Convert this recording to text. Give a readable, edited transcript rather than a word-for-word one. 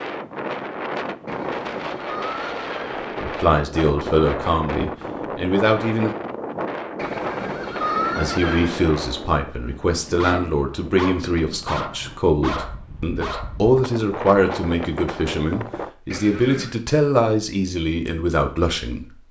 replies the old fellow calmly, and without even as he refills his pipe and requests the landlord to bring him 3 of scotch, cold, that all that is required to make a good fisherman is the ability to tell lies easily and without blushing.